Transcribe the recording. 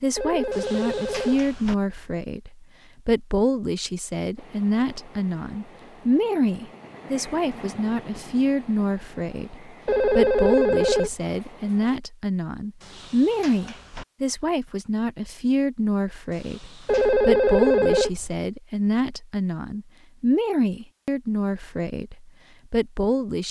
His wife was not afeard nor afraid, but boldly she said, and that anon, Mary! His wife was not afeard nor afraid, but boldly she said, and that anon, Mary! His wife was not afeard nor afraid, but boldly she said, and that anon, Mary! Nor afraid, but boldly